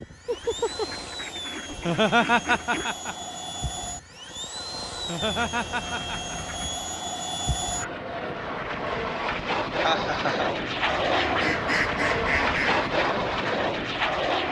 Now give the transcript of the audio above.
(no speech)